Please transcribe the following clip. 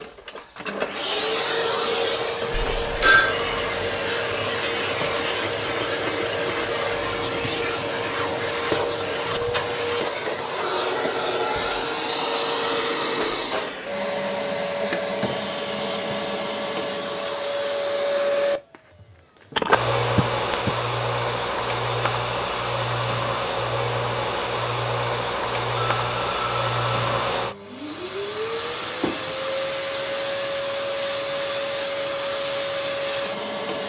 (no speech)